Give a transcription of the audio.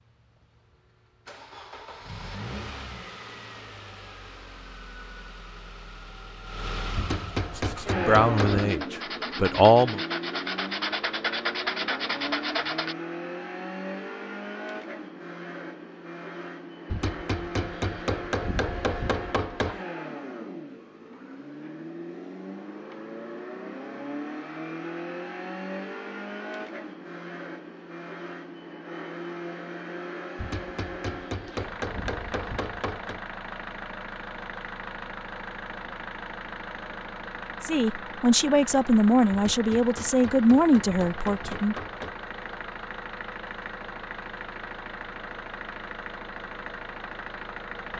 Brown with age, but all See, when she wakes up in the morning, I shall be able to say good morning to her, poor kitten.